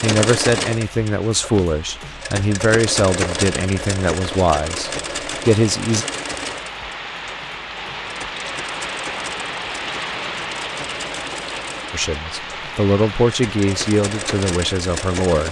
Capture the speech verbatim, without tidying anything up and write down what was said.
He never said anything that was foolish, and he very seldom did anything that was wise. Yet his easy the little Portuguese yielded to the wishes of her lord.